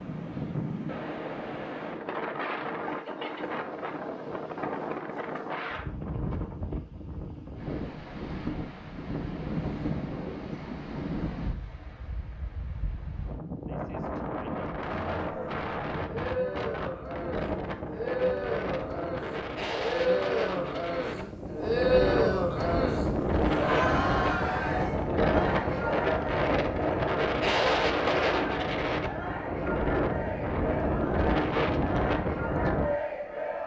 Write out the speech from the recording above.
(no speech)